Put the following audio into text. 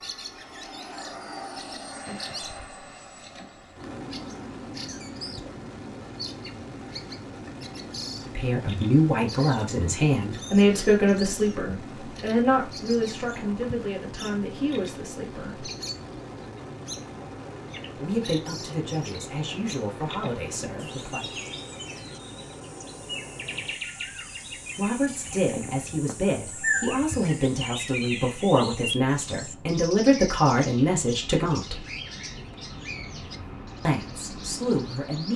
Pair of new white gloves in his hand. And they had spoken of the sleeper. It had not really struck him vividly at the time that he was the sleeper. We have been up to the judges, as usual, for holiday, sir, replied. Roberts did as he was bid. He also had been to Helstonleigh before with his master, and delivered the card and message to Gaunt. Lance slew her immediately.